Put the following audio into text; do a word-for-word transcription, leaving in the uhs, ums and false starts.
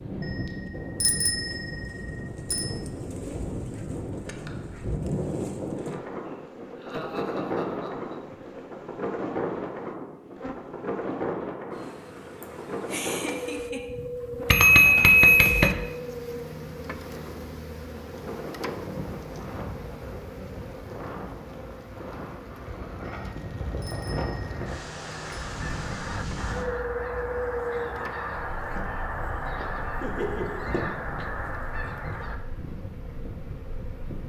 (no speech)